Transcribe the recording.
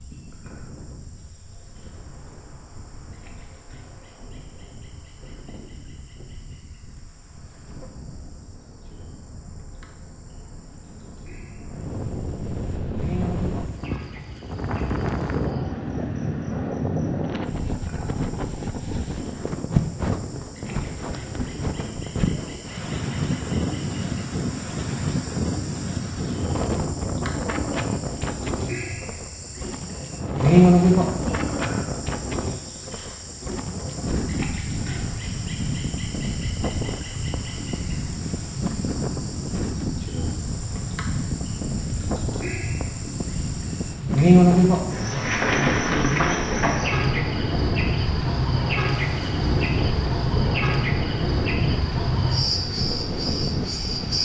(no speech)